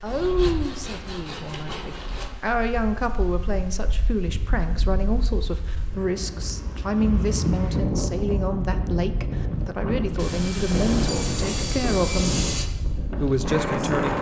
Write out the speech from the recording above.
"Oh," said he, more lightly, "our young couple were playing such foolish pranks, running all sorts of risks, climbing this mountain, sailing on that lake, that I really thought they needed a mentor to take care of them." Who was just returning